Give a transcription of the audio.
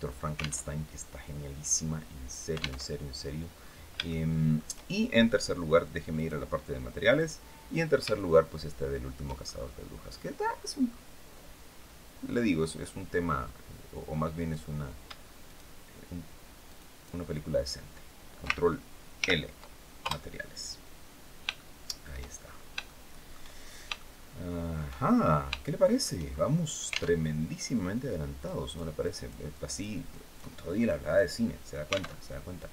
Víctor Frankenstein, que está genialísima, en serio, en serio, en serio. Y en tercer lugar, déjeme ir a la parte de materiales. Y en tercer lugar, pues este del último cazador de brujas, que es un, le digo, es un tema, o más bien es una película decente. Control L, materiales. Ahí está. Ajá, ¿qué le parece? Vamos tremendísimamente adelantados, ¿no le parece? Así, todavía la verdad de cine, ¿se da cuenta? ¿Se da cuenta?